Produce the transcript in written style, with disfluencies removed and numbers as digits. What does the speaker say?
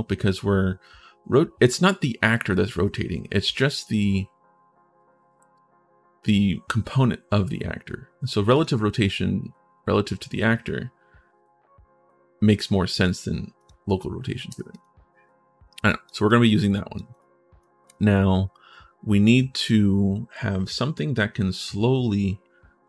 because it's not the actor that's rotating. It's just the component of the actor. So relative rotation relative to the actor makes more sense than local rotation to it. I don't know. So we're going to be using that one. Now we need to have something that can slowly